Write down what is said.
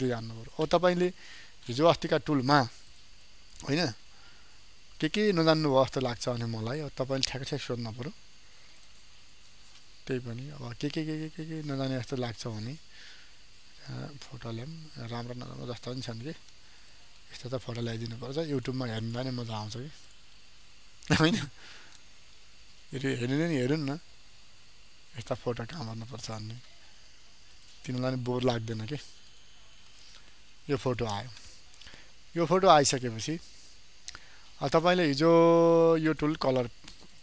जान्नु पर्यो। अब तपाईले हिजो अस्तिका टुलमा हैन के नजान्नु भयो जस्तो लाग्छ अनि मलाई। अब तपाईले ठ्याक्कै सोध्न पर्यो। त्यही पनि अब के नजाने जस्तो लाग्छ भने फोटो ल्याम राम्रो नराम्रो जस्ता पनि छन् के यस्तो त फोटो ल्याइदिनु पर्छ। युट्युबमा हेर्नुलाई नै मजा आउँछ कि हैन। हेरुन् न यस्ता फोटो काम गर्नुपर्छ भन्ने तिमीलाई बोर लाग्दैन के। यो फोटो आयो। यो फोटो आइसकेपछि तपाईले हिजो यो टुल कलर